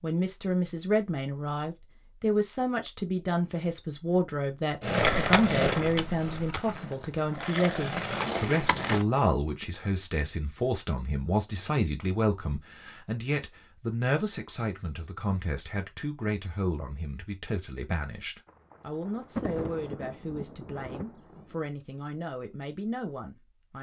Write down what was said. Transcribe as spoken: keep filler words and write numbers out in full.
When Mister and Missus Redmayne arrived, there was so much to be done for Hesper's wardrobe that, for some days, Mary found it impossible to go and see Letty. The restful lull which his hostess enforced on him was decidedly welcome, and yet the nervous excitement of the contest had too great a hold on him to be totally banished. I will not say a word about who is to blame. For anything I know, it may be no one.